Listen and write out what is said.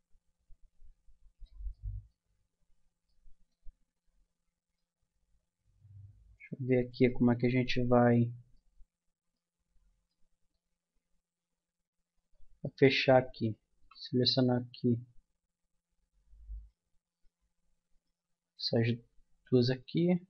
Deixa eu ver aqui como é que a gente vai fechar aqui. Selecionar aqui essas duas aqui.